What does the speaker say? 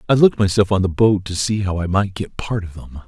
I looked myself on the boat to see how I might get part of them.